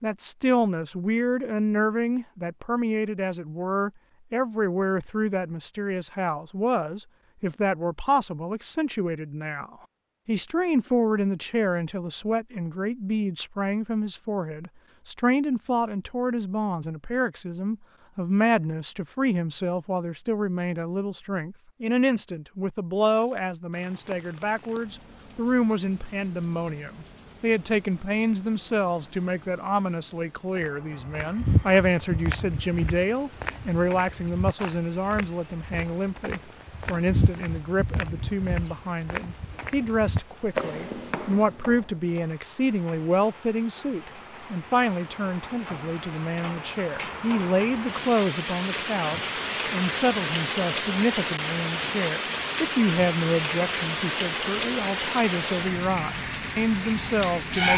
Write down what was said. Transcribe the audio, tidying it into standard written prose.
That stillness, weird, unnerving, that permeated, as it were, everywhere through that mysterious house, was, if that were possible, accentuated now. He strained forward in the chair until the sweat in great beads sprang from his forehead, strained and fought and tore at his bonds in a paroxysm of madness to free himself while there still remained a little strength. In an instant, with the blow, as the man staggered backwards, the room was in pandemonium. They had taken pains themselves to make that ominously clear, these men. "I have answered you," said Jimmie Dale, and relaxing the muscles in his arms, let them hang limply for an instant in the grip of the two men behind him. He dressed quickly, in what proved to be an exceedingly well-fitting suit, and finally turned tentatively to the man in the chair. He laid the clothes upon the couch and settled himself significantly in the chair. "If you have no objections," he said curtly, "I'll tie this over your eyes." Pains themselves to make